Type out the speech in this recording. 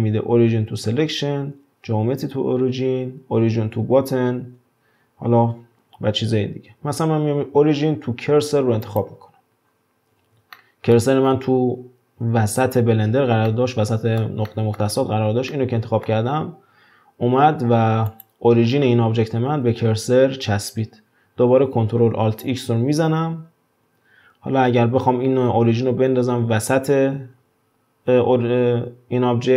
میده origin to selection، geometry to origin to button، حالا و چیزای دیگه. مثلا من میام origin to cursor رو انتخاب میکنم. کرسر من تو وسط بلندر قرار داشت، وسط نقطه مختصات قرار داشت. اینو که انتخاب کردم اومد و اوریجین این آبجکت من به کرسر چسبید. دوباره کنترل آلت ایکس رو میزنم. حالا اگر بخوام این اوریجین رو بندازم وسط این آبجکت